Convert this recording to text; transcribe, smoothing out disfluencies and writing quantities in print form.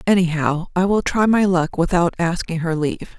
Anyhow, I will try my luck without asking her leave.